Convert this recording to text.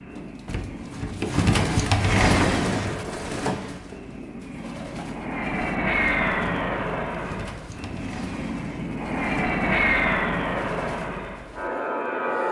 (no speech)